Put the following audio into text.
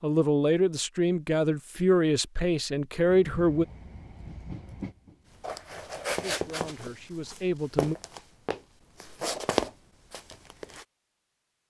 A little later, the stream gathered furious pace and carried her with around her. She was able to move.